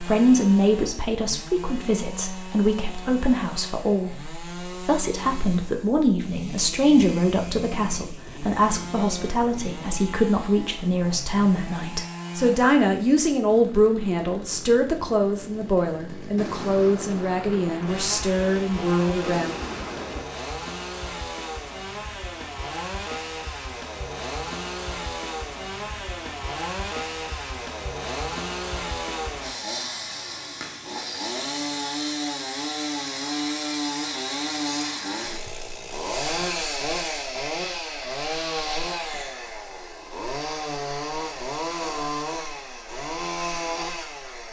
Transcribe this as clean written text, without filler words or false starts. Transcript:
Friends and neighbours paid us frequent visits, and we kept open house for all. Thus it happened that one evening a stranger rode up to the castle and asked for hospitality, as he could not reach the nearest town that night. So Dinah, using an old broom handle, stirred the clothes in the boiler, and the clothes in Raggedy Ann were stirred and whirled around.